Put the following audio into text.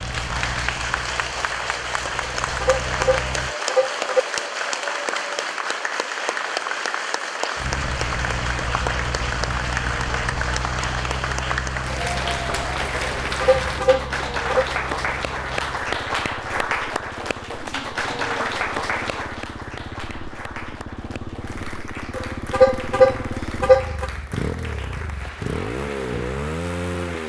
(no speech)